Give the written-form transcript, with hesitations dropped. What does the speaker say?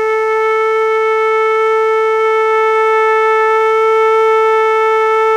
(no speech)